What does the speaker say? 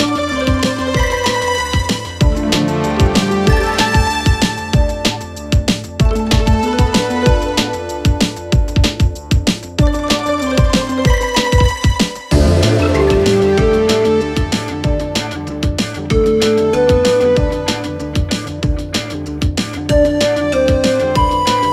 (no speech)